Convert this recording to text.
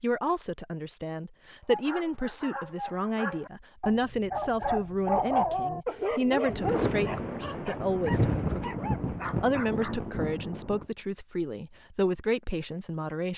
You are also to understand that even in pursuit of this wrong idea, enough in itself to have ruined any king, he never took a straight course, but always took a crooked one. Other members took courage and spoke the truth freely, though with great patience and moderation.